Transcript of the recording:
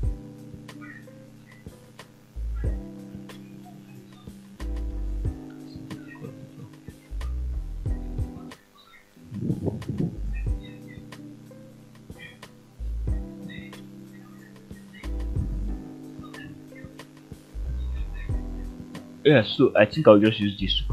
Yeah, so I think I'll just use this